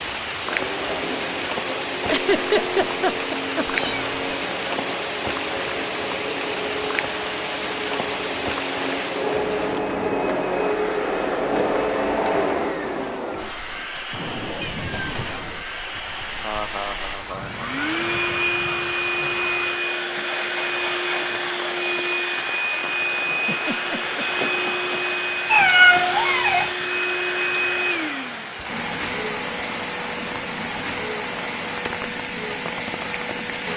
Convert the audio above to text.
(no speech)